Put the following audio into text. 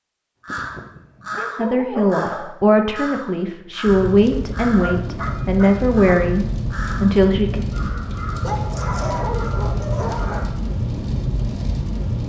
Heather hillock, or a turnip leaf, she will wait and wait, and never weary, until she can